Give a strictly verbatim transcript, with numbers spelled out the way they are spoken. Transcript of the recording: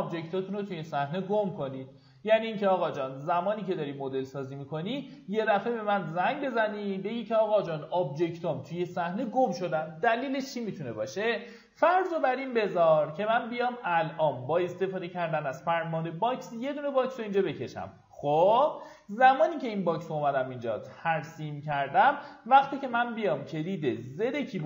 آبجکتاتون رو توی این صحنه گم کنید. یعنی اینکه آقا جان زمانی که داری مدل سازی میکنی یه دفعه به من زنگ بزنی بگی که آقا جان آبجکتام توی صحنه گم شدن. دلیلش چی میتونه باشه؟ فرض رو بر این بذار که من بیام الان با استفاده کردن از فرمان باکس یه دونه باکس رو اینجا بکشم. خب زمانی که این باکس رو اومدم اینجا ترسیم کردم، وقتی که من بیام کلید زد کیبورد